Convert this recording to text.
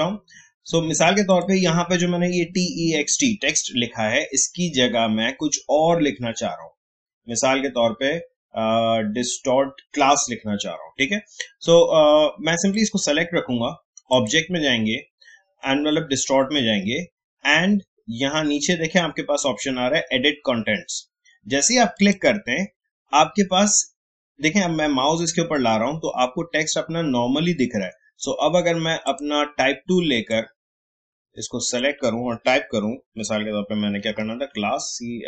हूं। सो मिसाल के तौर पे यहाँ पे जो मैंने ये TEXT टेक्स्ट लिखा है, इसकी जगह मैं कुछ और लिखना चाह रहा हूँ। मिसाल के तौर पे डिस्टॉर्ट क्लास लिखना चाह रहा हूँ, ठीक है। सो मैं सिंपली इसको सेलेक्ट रखूंगा, ऑब्जेक्ट में जाएंगे, एनवेलप डिस्टॉर्ट में जाएंगे, एंड यहाँ नीचे देखें आपके पास ऑप्शन आ रहा है एडिट कंटेंट्स। जैसे ही आप क्लिक करते हैं, आपके पास देखें, अब मैं माउस इसके ऊपर ला रहा हूं तो आपको टेक्स्ट अपना नॉर्मली दिख रहा है। सो अब अगर मैं अपना टाइप टूल लेकर इसको सेलेक्ट करूं और टाइप करूं, मिसाल के तौर पे मैंने क्या करना था, क्लास